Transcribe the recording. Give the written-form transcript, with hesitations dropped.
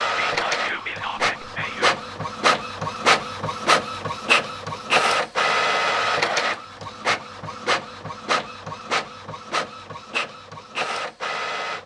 (no speech)